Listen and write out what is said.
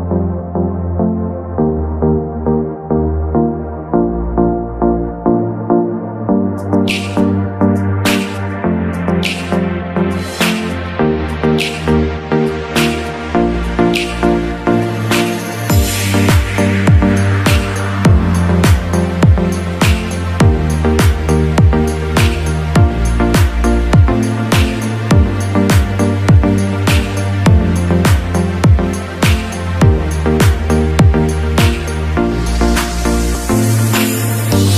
(no speech)